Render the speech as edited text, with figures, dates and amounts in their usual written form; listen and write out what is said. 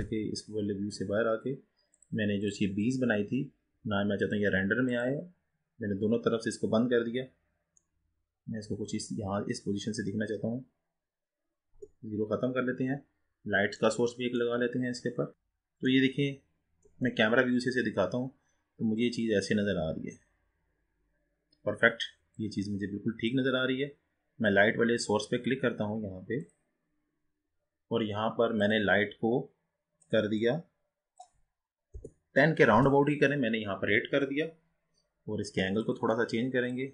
कि इस वाले व्यू से बाहर आके मैंने जो ये बीज बनाई थी ना, मैं चाहता हूँ ये रेंडर में आए। मैंने दोनों तरफ से इसको बंद कर दिया। मैं इसको कुछ यहाँ इस पोजीशन से दिखना चाहता हूँ। 0 ख़त्म कर लेते हैं। लाइट का सोर्स भी एक लगा लेते हैं इसके ऊपर। तो ये देखिए मैं कैमरा व्यू से दिखाता हूँ तो मुझे ये चीज़ ऐसे नज़र आ रही है। परफेक्ट, ये चीज़ मुझे बिल्कुल ठीक नज़र आ रही है। मैं लाइट वाले सोर्स पे क्लिक करता हूँ यहाँ पे, और यहाँ पर मैंने लाइट को कर दिया 10 के राउंड अबाउट ही करें। मैंने यहाँ पर 8 कर दिया, और इसके एंगल को थोड़ा सा चेंज करेंगे।